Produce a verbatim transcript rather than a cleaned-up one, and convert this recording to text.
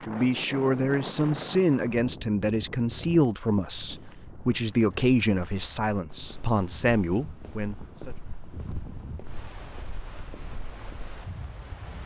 To be sure there is some sin against him that is concealed from us, which is the occasion of his silence upon Samuel, when such